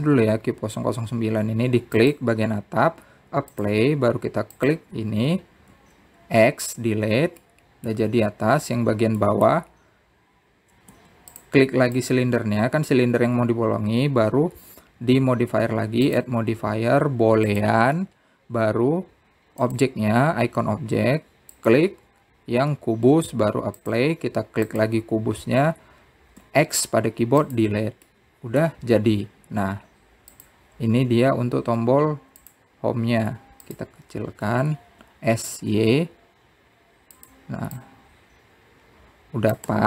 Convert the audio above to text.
dulu ya cube 009 ini, diklik bagian atap, apply, baru kita klik ini, X, delete, udah jadi atas. Yang bagian bawah, klik lagi silindernya, kan silinder yang mau dibolongi, baru di modifier lagi, add modifier, boolean, baru objeknya, icon objek, klik yang kubus, baru apply, kita klik lagi kubusnya, X pada keyboard, delete, udah jadi. Nah, ini dia untuk tombol home-nya, kita kecilkan, SY, nah, udah pas.